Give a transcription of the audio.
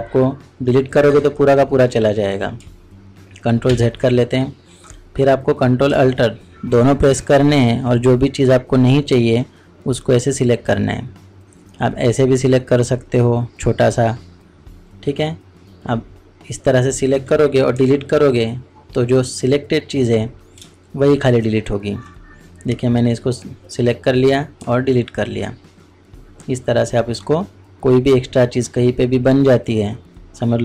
आपको डिलीट करोगे तो पूरा का पूरा चला जाएगा। Ctrl Z कर लेते हैं, फिर आपको Ctrl Alt दोनों प्रेस करने हैं और जो भी चीज़ आपको नहीं चाहिए उसको ऐसे सिलेक्ट करना है। आप ऐसे भी सिलेक्ट कर सकते हो छोटा सा, ठीक है। अब इस तरह से सिलेक्ट करोगे और डिलीट करोगे तो जो सिलेक्टेड चीज़ है वही खाली डिलीट होगी। देखिए मैंने इसको सिलेक्ट कर लिया और डिलीट कर लिया। इस तरह से आप इसको कोई भी एक्स्ट्रा चीज़ कहीं पे भी बन जाती है, समझ